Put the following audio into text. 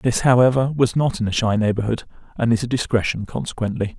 This, however, was not in a shy neighbourhood, and needed discretion consequently.